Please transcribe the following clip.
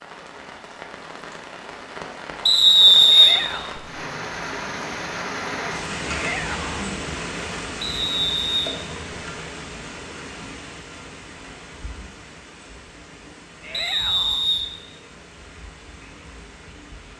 (no speech)